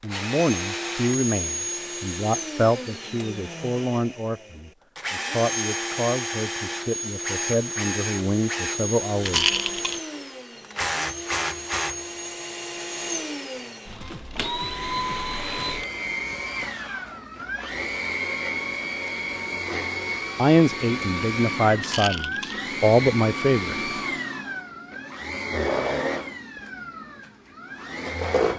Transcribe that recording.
In the morning she remained, and Dot felt that she was a forlorn orphan, a thought which caused her to sit with her head under her wing for several hours. Lions ate in dignified silence, all but my favorite.